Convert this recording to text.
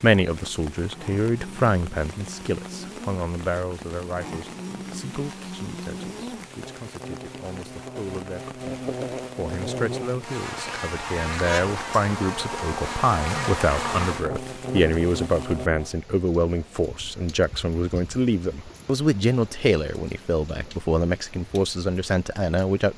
Many of the soldiers carried frying pans and skillets hung on the barrels of their rifles, simple kitchen utensils, which constituted almost the whole of their cooking. Before him stretched low hills, covered here and there with fine groups of oak or pine, without undergrowth. The enemy was about to advance in overwhelming force, and Jackson was going to leave them. It was with General Taylor when he fell back before the Mexican forces under Santa Anna, without